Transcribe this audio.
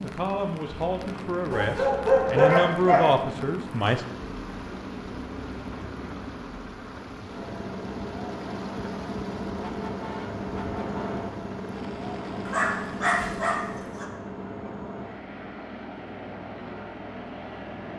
The column was halted for arrest, and a number of officers,